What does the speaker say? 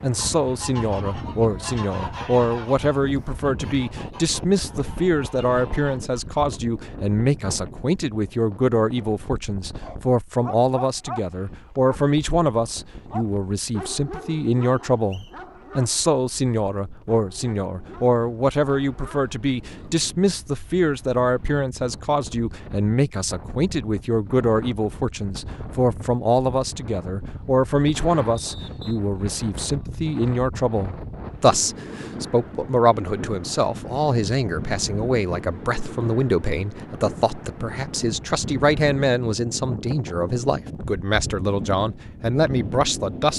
And so, Signora, or Signor, or whatever you prefer to be, dismiss the fears that our appearance has caused you, and make us acquainted with your good or evil fortunes, for from all of us together, or from each one of us, you will receive sympathy in your trouble. And so, Signora, or Signor, or whatever you prefer to be, dismiss the fears that our appearance has caused you, and make us acquainted with your good or evil fortunes, for from all of us together, or from each one of us, you will receive sympathy in your trouble. Thus spoke Robin Hood to himself, all his anger passing away like a breath from the window-pane at the thought that perhaps his trusty right-hand man was in some danger of his life. Good Master Little John, and let me brush the dust